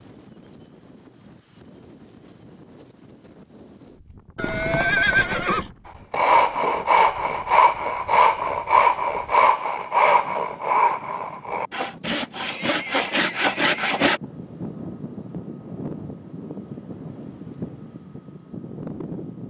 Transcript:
(no speech)